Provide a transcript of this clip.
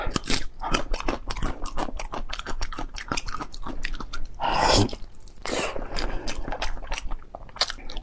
(no speech)